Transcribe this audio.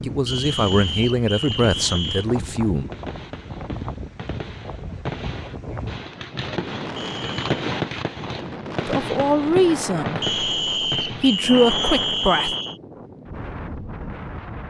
It was as if I were inhaling at every breath some deadly fume. Of all reason, he drew a quick breath.